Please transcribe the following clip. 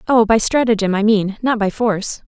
Oh, by stratagem I mean, not by force.